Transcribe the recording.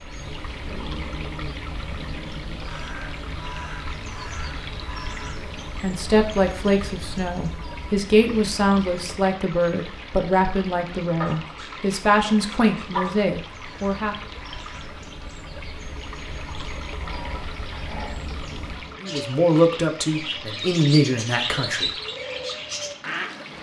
and stepped like flakes of snow. His gait was soundless like the bird, but rapid like the roe. His fashions quaint, mosaic, or happy. He was more looked up to than any nigger in that country.